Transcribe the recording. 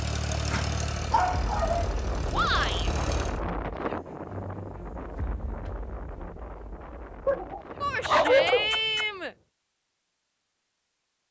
Why? For shame!